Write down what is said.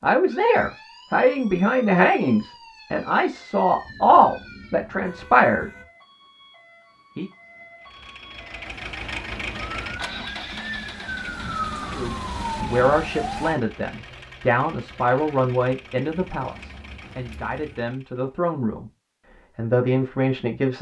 I was there, hiding behind the hangings, and I saw all that transpired. Where our ships landed them, down a spiral runway into the palace, and guided them to the throne room. And though the information it gives